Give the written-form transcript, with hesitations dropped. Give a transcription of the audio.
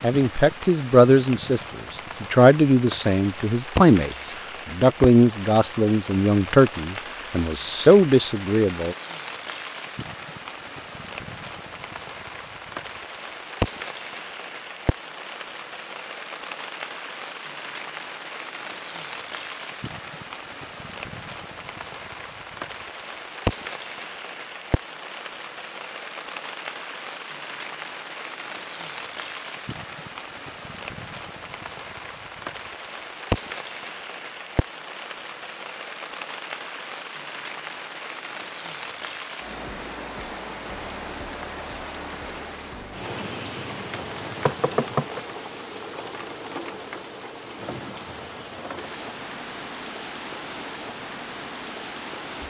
Having pecked his brothers and sisters, he tried to do the same to his playmates, ducklings, goslings, and young turkeys, and was so disagreeable